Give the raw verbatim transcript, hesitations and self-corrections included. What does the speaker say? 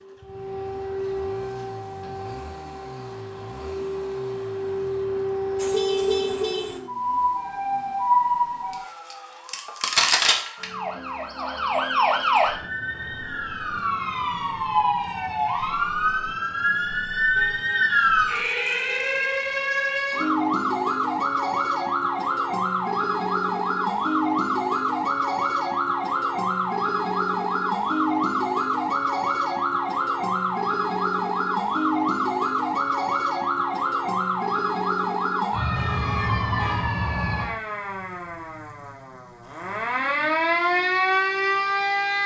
(no speech)